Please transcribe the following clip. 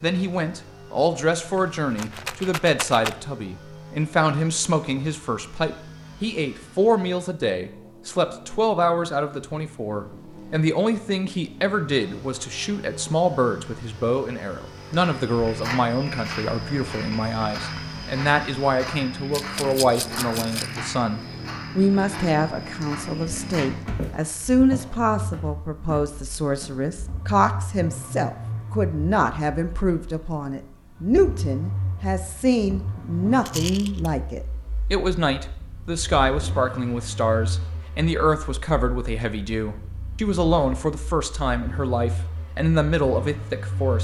Then he went, all dressed for a journey, to the bedside of Tubby, and found him smoking his first pipe. He ate 4 meals a day, slept 12 hours out of the 24, and the only thing he ever did was to shoot at small birds with his bow and arrow. None of the girls of my own country are beautiful in my eyes, and that is why I came to look for a wife in the land of the sun. We must have a council of state. As soon as possible, proposed the sorceress. Cox himself could not have improved upon it. Newton has seen nothing like it. It was night. The sky was sparkling with stars, and the earth was covered with a heavy dew. She was alone for the first time in her life, and in the middle of a thick forest.